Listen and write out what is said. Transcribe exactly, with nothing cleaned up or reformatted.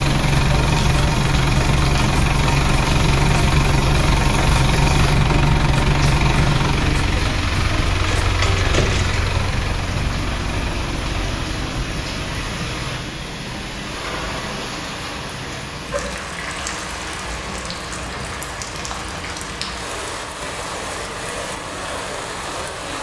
(no speech)